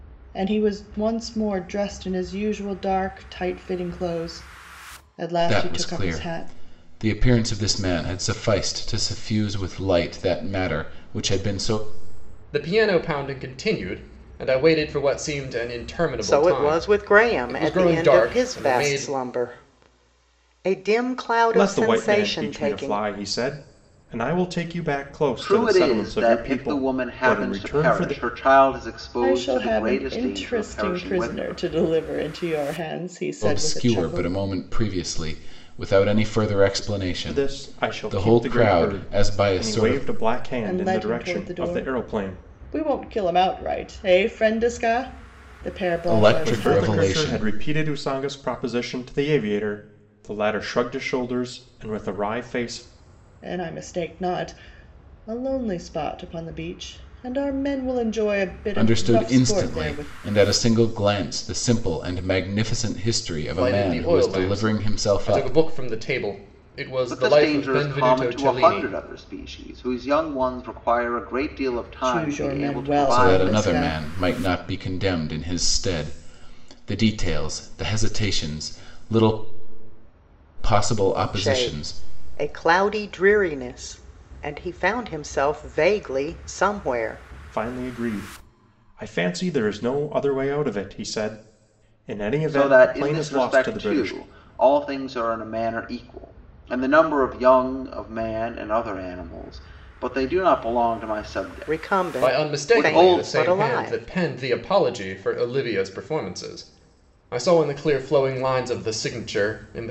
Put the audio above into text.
and he was once more dressed in his usual dark, tight-fitting clothes. At last he took off his hat. The appearance of this man had sufficed to suffuse with light that matter which had been so... The piano pounding continued, and I waited for what seemed an interminable time. So it was with Graham at the end of his vast slumber. A dim cloud of sensation taking... Let the white man teach me to fly, he said, and I will take you back close to the settlements of your people. If the woman happens to perish, her child is exposed to the greatest danger of perishing with her. I shall have an interesting prisoner to deliver into your hands, he said with a chuckle. Obscure but a moment previously, without any further explanation, the whole crowd, as by a sort of... waved a black hand in the direction of the aeroplane. We won't kill him outright, eh, friend Diska? The pair brought electric revelation. Had repeated Usanga's proposition to the aviator. The latter shrugged his shoulders, and with a wry face... And I mistake not, a lonely spot upon the beach, and our men will enjoy a bit of understood instantly, and at a single glance, the simple and magnificent history of a man who was delivering himself up. I took a book from the table. It was The Life of Benvenuto Cellini. 100 other species, whose young ones require a great deal of time to be able to provide, so that another man might not be condemned in his stead. The details, the hesitations, little possible oppositions... A cloudy dreariness, and he found himself vaguely somewhere. Finally agreed. I fancy there is no other way out of it, he said. In any event, the plane is lost to the British. All things are in a manner equal, and the number of young, of man, and other animals, but they do not belong to my subject. Recumbent, by unmistakably the same hand that penned the apology for Olivia's performances. I saw in the clear flowing lines of the signature, in